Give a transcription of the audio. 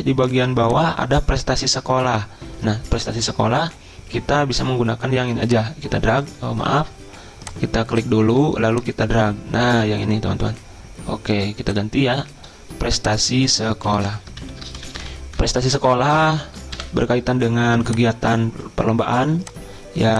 di bagian bawah ada prestasi sekolah. Nah, prestasi sekolah kita bisa menggunakan yang ini aja. Kita drag, kita klik dulu lalu kita drag. Nah, yang ini teman-teman. Oke, kita ganti ya, prestasi sekolah. Prestasi sekolah berkaitan dengan kegiatan perlombaan ya,